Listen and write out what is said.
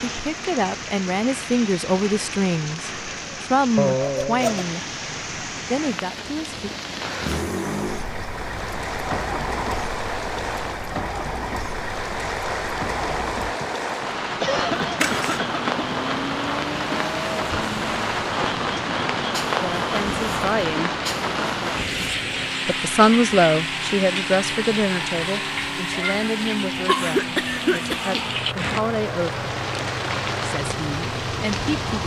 He picked it up and ran his fingers over the strings. Trum, twang. Then he got to his feet. But the sun was low. She had to dress for the dinner table, and she landed him with regret. It's a holiday over, says he, and peeped